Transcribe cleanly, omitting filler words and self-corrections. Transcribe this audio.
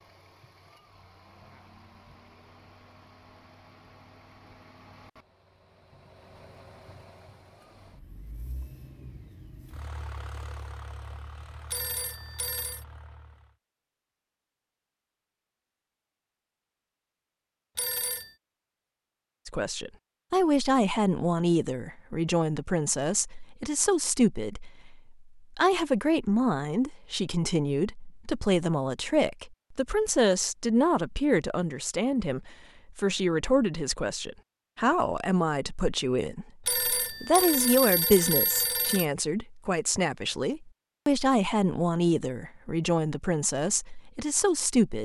Question. I wish I hadn't one either, rejoined the princess. It is so stupid. I have a great mind, she continued, to play them all a trick. The princess did not appear to understand him, for she retorted his question. How am I to put you in? That is your business, she answered, quite snappishly. I wish I hadn't one either, rejoined the princess. It is so stupid.